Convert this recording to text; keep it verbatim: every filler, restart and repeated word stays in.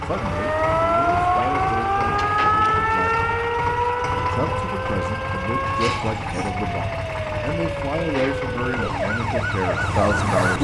Suddenly, jump to the present and look just like head of the bomb, and they fly away from her in a panic of terror, thousand dollars